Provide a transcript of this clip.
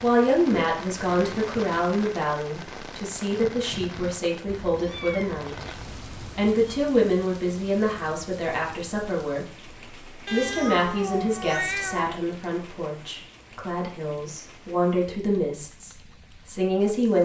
While young Matt was gone to the corral in the valley to see that the sheep were safely folded for the night, and the two women were busy in the house with their after-supper work, Mr. Matthews and his guest sat on the front porch. Clad Hills wandered through the mists, singing as he went